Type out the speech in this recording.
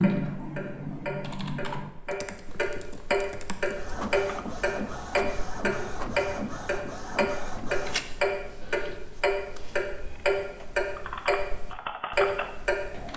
(no speech)